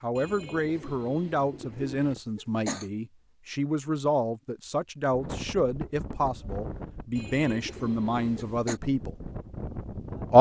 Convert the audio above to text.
However grave her own doubts of his innocence might be, she was resolved that such doubts should, if possible, be banished from the minds of other people.